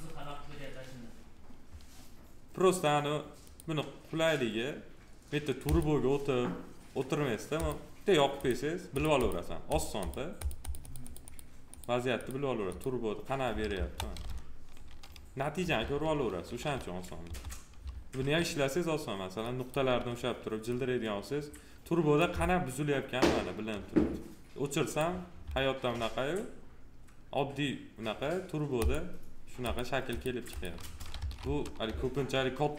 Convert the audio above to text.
Prosta hani buni qulayligi bu yerda turboga o'tirmasda, bitta yoqib qo'ysangiz bilib olaverasan. Osonda. Vaziyatni bilib olaverasiz. Turboni qanaqa beryapti. Natijani ko'rib olaverasiz. O'shaning uchun oson. Buni ham ishlasangiz oson. Masalan, nuqtalarni o'shab turib jildiraydigan bo'lsangiz, turboda qanaqa buzilyapgani mana bilinib turibdi. O'chirsam, hayotda bunaqa-yu, oddiy bunaqa turboda shunaqa shakl kelib chiqyapti. Bu ko'pinchalik